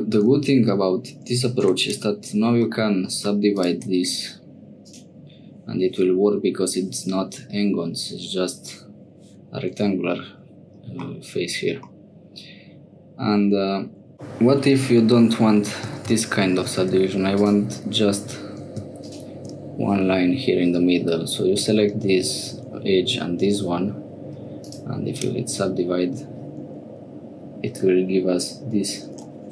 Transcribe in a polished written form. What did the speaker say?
The good thing about this approach is that now you can subdivide this and it will work because it's not n-gons, it's just a rectangular face here. And what if you don't want this kind of subdivision? I want just one line here in the middle. So you select this edge and this one, and if you hit subdivide, it will give us this